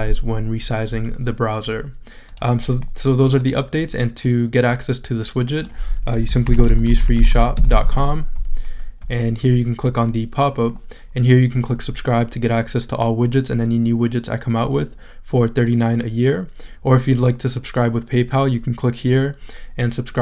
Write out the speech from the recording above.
when resizing the browser. So those are the updates, and to get access to this widget, you simply go to museforyoushop.com, and here you can click on the pop-up, and here you can click subscribe to get access to all widgets and any new widgets I come out with for $39 a year. Or if you'd like to subscribe with PayPal, you can click here and subscribe